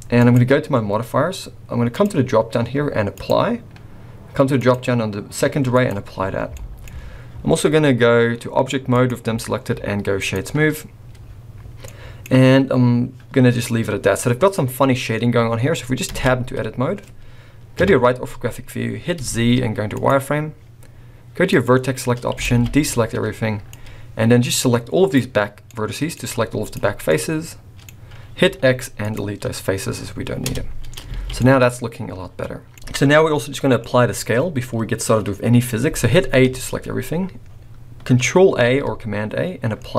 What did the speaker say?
And I'm going to go to my modifiers. I'm going to come to the drop down here and apply. Come to the drop down on the second array and apply that. I'm also going to go to object mode with them selected and go shade smooth. And I'm going to just leave it at that. So they've got some funny shading going on here. So if we just tab into edit mode, go to your right orthographic view, hit Z and go into wireframe. Go to your vertex select option, deselect everything, and then just select all of these back vertices to select all of the back faces. Hit X and delete those faces as we don't need them. So now that's looking a lot better. So now we're also just going to apply the scale before we get started with any physics. So hit A to select everything, Control A or Command A and apply